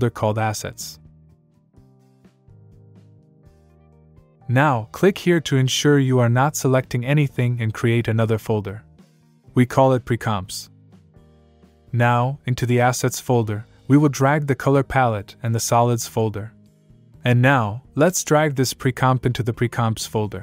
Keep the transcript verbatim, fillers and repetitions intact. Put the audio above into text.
They're called assets. Now, click here to ensure you are not selecting anything and create another folder. We call it Precomps. Now, into the Assets folder, we will drag the Color Palette and the Solids folder. And now, let's drag this Precomp into the Precomps folder.